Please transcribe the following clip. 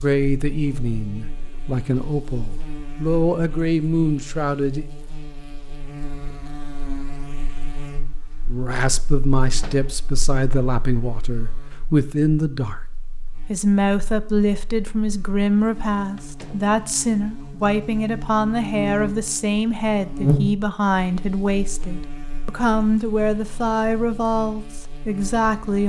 Grey the evening, like an opal, low a grey moon shrouded. Rasp of my steps beside the lapping water, within the dark. His mouth uplifted from his grim repast, that sinner wiping it upon the hair of the same head that he behind had wasted. Come to where the thigh revolves, exactly